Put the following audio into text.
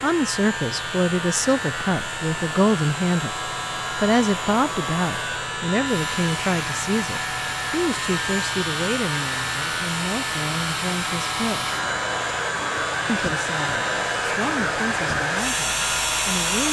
On the surface floated a silver cup with a golden handle, but as it bobbed about, whenever the king tried to seize it, he was too thirsty to wait any longer and knelt down and drank his fill. He put aside, swung the princess behind him, and away